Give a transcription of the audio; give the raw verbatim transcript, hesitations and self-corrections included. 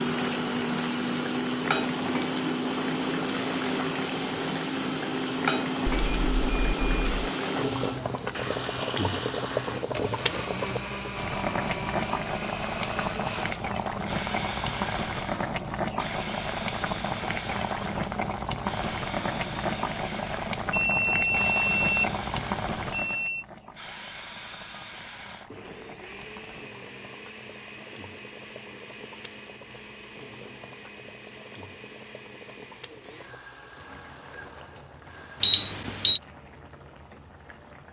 (no speech)